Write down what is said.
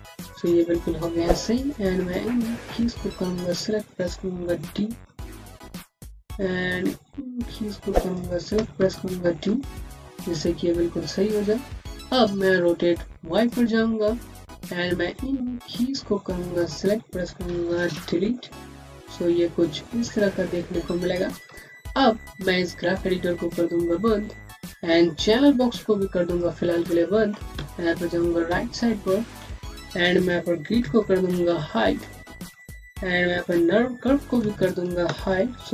तो ये बिल्कुल हो गया सही। एंड मैं इन कीज को करूँगा सेलेक्ट, प्रेस करूँगा D एंड इन कीज को करूँगा सेलेक्ट, प्रेस करूँगा D, जिससे कि ये बिल्कुल सही हो जाए। अब मैं रोटेट Y पर जाऊँगा एंड मैं इन कीज को करूँगा सेलेक्ट, प्रेस करूँगा डिलीट। सो ये कुछ इस तरह का देखने को मिलेगा। अब मैं इस ग्राफ एडिटर को कर दूंगा बंद एंड चैनल बॉक्स को भी कर दूंगा फिलहाल के लिए बंद। यहाँ पर जाऊंगा राइट साइड पर एंड मैं यहाँ पर ग्रिड को कर दूंगा हाइड एंड मैं यहाँ पर नर्व कर्व को भी कर दूंगा हाइड।